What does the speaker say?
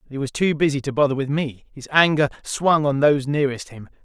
He was too busy to bother with me. His anger swung on those nearest him.